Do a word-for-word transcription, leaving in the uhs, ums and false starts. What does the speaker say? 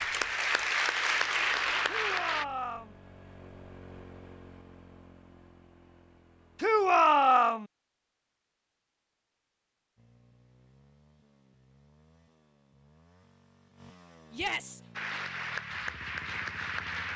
Tuam! Yes!